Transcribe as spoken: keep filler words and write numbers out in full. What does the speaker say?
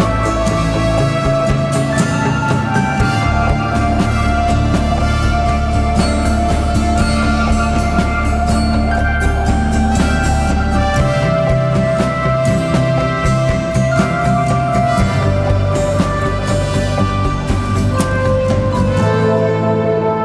(no speech)